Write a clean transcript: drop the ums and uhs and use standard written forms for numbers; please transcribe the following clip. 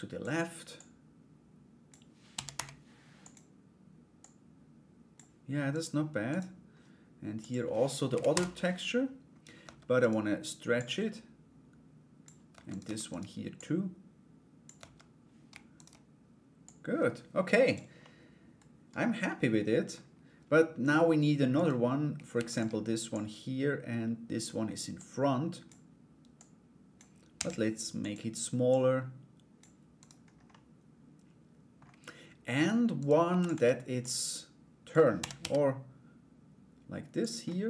to the left. Yeah, that's not bad. And here also the other texture, but I want to stretch it. And this one here too. Good, okay. I'm happy with it, but now we need another one. For example, this one here, and this one is in front. But let's make it smaller. And one that it's turned, or like this here.